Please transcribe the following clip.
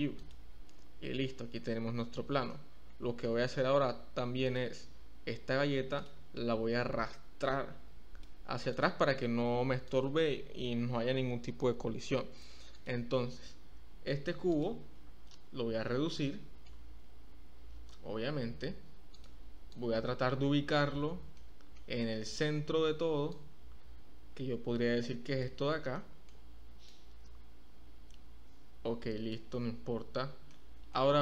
View. Y listo, aquí tenemos nuestro plano. Lo que voy a hacer ahora también es, esta galleta la voy a arrastrar hacia atrás para que no me estorbe y no haya ningún tipo de colisión. Entonces, este cubo lo voy a reducir. Obviamente, voy a tratar de ubicarlo en el centro de todo, que yo podría decir que es esto de acá. Ok, listo, no importa. Ahora